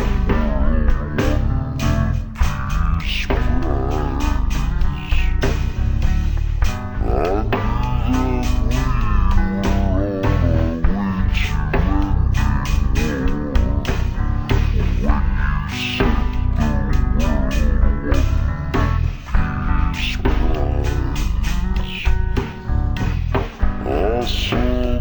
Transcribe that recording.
(no speech)